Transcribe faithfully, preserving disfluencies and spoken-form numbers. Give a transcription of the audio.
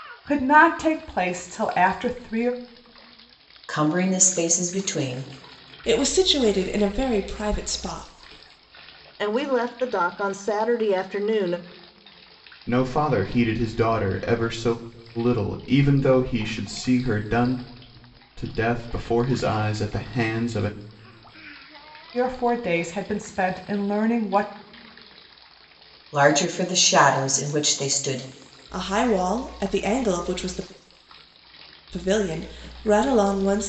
could not take place till after three o'clock. Cumbering the spaces between. It was situated in a very private spot. And we left the dock on Saturday afternoon. No father heeded his daughter ever so little, even though he should see her done to death before his eyes at the hands of a... Three or four days had been spent in learning what... Larger for the shadows in which they stood. A high wall, at the angle of which was the pavilion, ran along one